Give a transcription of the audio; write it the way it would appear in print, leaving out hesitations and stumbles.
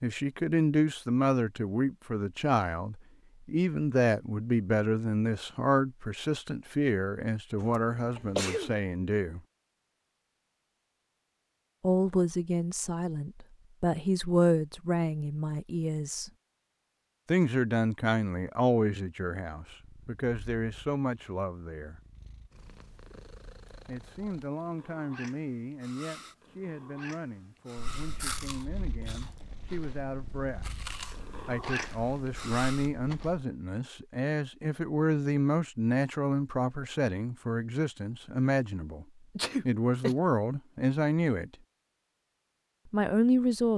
If she could induce the mother to weep for the child, even that would be better than this hard, persistent fear as to what her husband would say and do. All was again silent, but his words rang in my ears. Things are done kindly always at your house, because there is so much love there. It seemed a long time to me, and yet she had been running, for when she came in again, she was out of breath. I took all this grimy unpleasantness as if it were the most natural and proper setting for existence imaginable. It was the world as I knew it. My only resource